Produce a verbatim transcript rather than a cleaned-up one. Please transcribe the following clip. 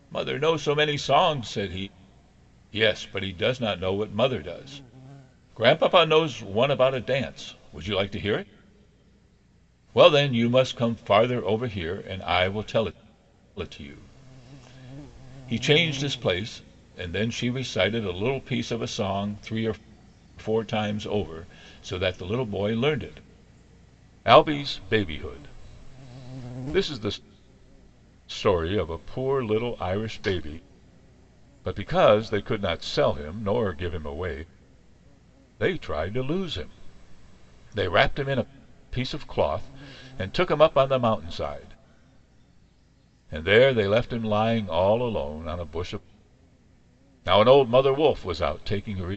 "Mother knows so many songs," said he. "Yes, but he does not know what Mother does. Grandpapa knows one about a dance. Would you like to hear it?" "Well, then, you must come farther over here, and I will tell it to you." He changed his place, and then she recited a little piece of a song three or four times over, so that the little boy learned it. Alby's Babyhood. This is the story of a poor little Irish baby, but because they could not sell him nor give him away, they tried to lose him. They wrapped him in a piece of cloth and took him up on the mountainside, and there they left him lying all alone on a bush of... Now an old mother wolf was out taking her